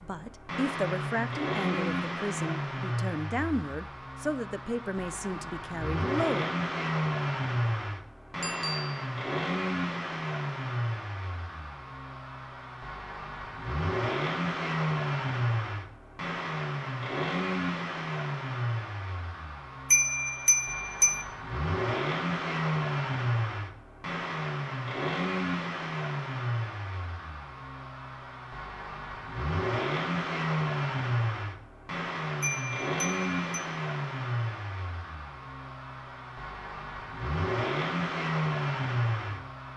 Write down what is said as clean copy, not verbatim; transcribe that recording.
But if the refracting angle of the prism be turned downward so that the paper may seem to be carried lower,